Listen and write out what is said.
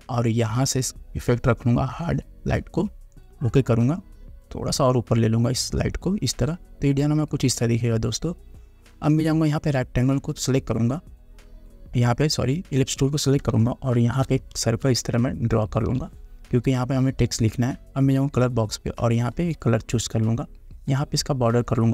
और यहाँ से इफेक्ट रख लूँगा हार्ड लाइट को, ओके करूँगा, थोड़ा सा और ऊपर ले लूँगा इस लाइट को इस तरह, तो इंडियाना में कुछ इस तरह दिखेगा दोस्तोों। अब मैं जाऊँगा यहाँ पे रेक्टेंगल को सिलेक्ट करूँगा, यहाँ पे इलिप्स टूल को सिलेक्ट करूँगा और यहाँ पे एक सर्कल इस तरह मैं ड्रॉ कर लूँगा, क्योंकि यहाँ पे हमें टेक्स्ट लिखना है। अब मैं जाऊँगा कलर बॉक्स पे और यहाँ पे एक कलर चूज़ कर लूँगा, यहाँ पे इसका बॉर्डर कर लूँगा